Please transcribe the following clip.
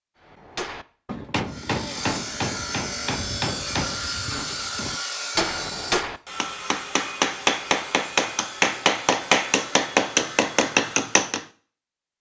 (no speech)